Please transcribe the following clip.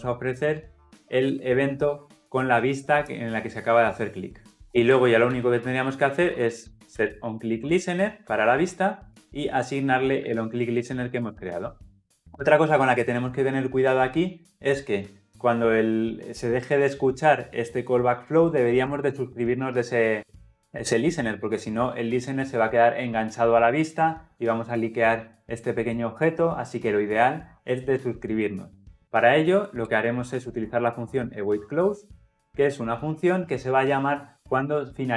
a ofrecer el evento con la vista en la que se acaba de hacer clic. Y luego ya lo único que tendríamos que hacer es set onClickListener para la vista y asignarle el onClickListener que hemos creado. Otra cosa con la que tenemos que tener cuidado aquí es que cuando se deje de escuchar este callback flow deberíamos de suscribirnos de ese listener, porque si no el listener se va a quedar enganchado a la vista y vamos a liquear este pequeño objeto, así que lo ideal es de suscribirnos. Para ello lo que haremos es utilizar la función awaitClose, que es una función que se va a llamar cuando finalice